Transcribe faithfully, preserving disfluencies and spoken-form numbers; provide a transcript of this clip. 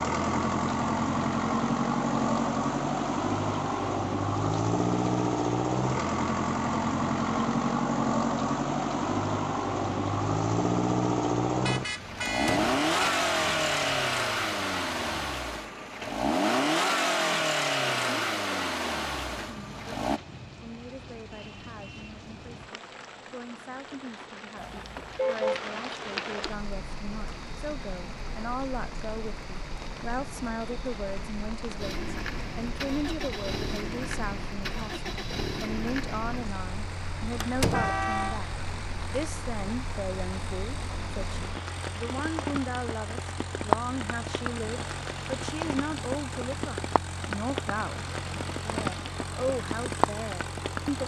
South and east of the house, whereas the last day he had gone west and north. So go, and all luck go with thee. Ralph smiled at her words and went his ways, and came into the wood that lay due south from the castle. And he went on and on, and had no thought of turning back. This then, fair young fool, said she, the one whom thou lovest, long hath she lived, but she is not old to look on, nor proud. Fair, oh how fair! The